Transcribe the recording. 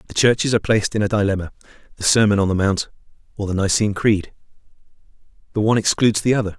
The churches are placed in a dilemma: the Sermon on the Mount or the Nicene Creed. But one excludes the other.